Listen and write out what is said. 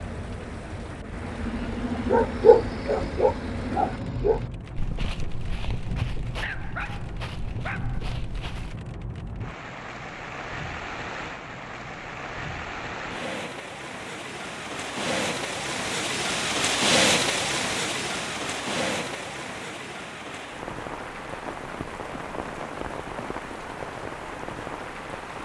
(no speech)